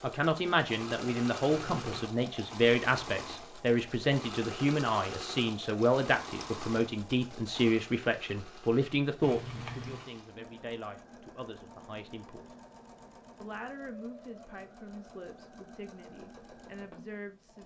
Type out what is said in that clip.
I cannot imagine that within the whole compass of nature's varied aspects, there is presented to the human eye a scene so well adapted for promoting deep and serious reflection, for lifting the thoughts from trivial things of everyday life to others of the highest import. The latter removed his pipe from his lips with dignity, and observed